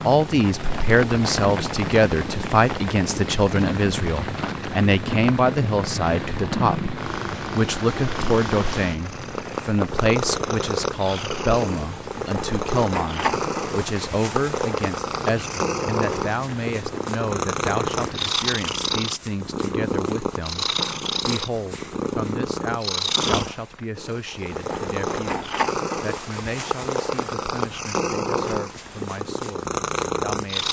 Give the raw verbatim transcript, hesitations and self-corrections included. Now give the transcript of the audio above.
All these prepared themselves together to fight against the children of Israel. And they came by the hillside to the top, which looketh toward Dothain, from the place which is called Belma unto Kilmon, which is over against Ezra. And that thou mayest know that thou shalt experience these things together with them, behold, from this hour thou shalt be associated to their people, that when they shall receive the punishment they deserve from my sword, thou mayest